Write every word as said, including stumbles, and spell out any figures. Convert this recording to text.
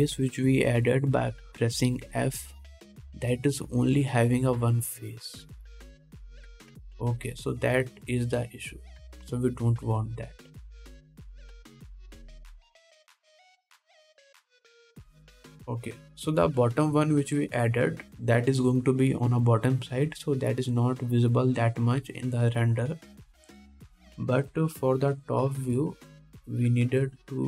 which we added by pressing F, that is only having a one face. Okay, so that is the issue. So we don't want that. Okay, so the bottom one which we added, that is going to be on a bottom side, so that is not visible that much in the render. But for the top view, we needed to